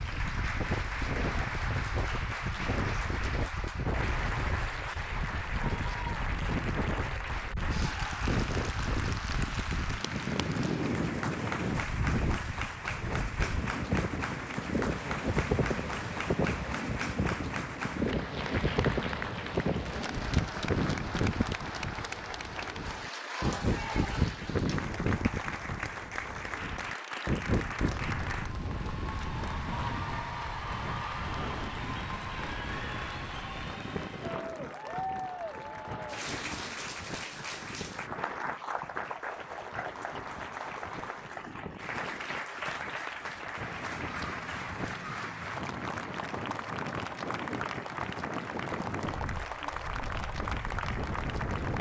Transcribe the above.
(no speech)